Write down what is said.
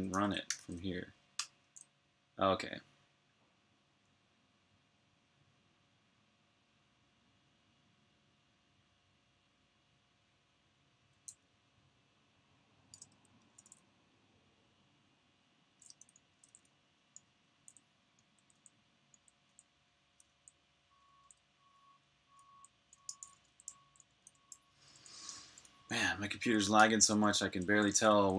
run it from here. Okay. Man, my computer's lagging so much I can barely tell